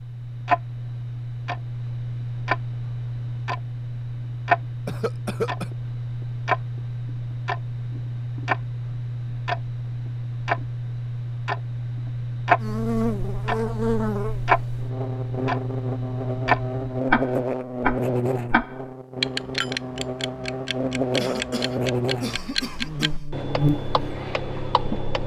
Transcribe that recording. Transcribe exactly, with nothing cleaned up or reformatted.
(no speech)